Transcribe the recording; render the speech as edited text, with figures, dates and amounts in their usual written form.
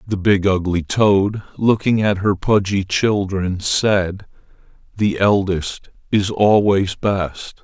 The big ugly toad, looking at her pudgy children, said, "The eldest is always best."